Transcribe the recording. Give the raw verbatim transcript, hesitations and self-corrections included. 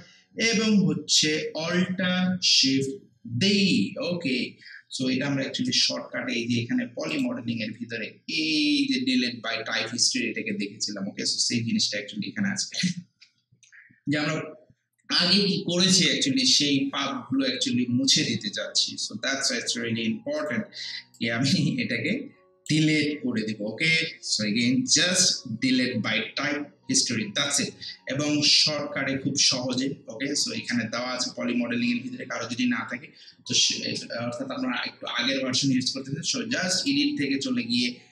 এবং হচ্ছে alter shift D. ওকে, so এটা আমরা অ্যাকচুয়ালি শর্টকাটে এই যে এখানে পলি মডেলিং এর ভিতরে এই যে ডিলিট বাই টাইপ হিস্ট্রি এটাকে দেখেছিলাম। ওকে, সো সেই জিনিসটা অ্যাকচুয়ালি এখানে আছে যে আমরা আগে কি করেছি অ্যাকচুয়ালি সেই পাবগুলো অ্যাকচুয়ালি মুছে দিতে যাচ্ছি। So that's it's really important যে আমি এটাকে ডিলিট করে দিব। ওকে, so again just delete by type history, that's it. এবং শর্টকাটে খুব সহজে। ওকে, সো এখানে দেওয়া আছে পলি মডেলিং এর ভিতরে, কারো যদি না থাকে তো অর্থাৎ আমরা একটু আগের ভার্সন ইউজ করতেছি, সো জাস্ট এডিট থেকে চলে গিয়ে